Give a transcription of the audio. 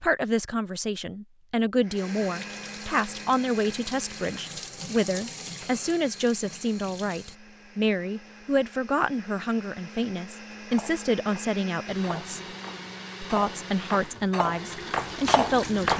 Part of this conversation, and a good deal more, passed on their way to Testbridge, whither, as soon as Joseph seemed all right, Mary, who had forgotten her hunger and faintness, insisted on setting out at once. Thoughts and hearts and lives, and she felt no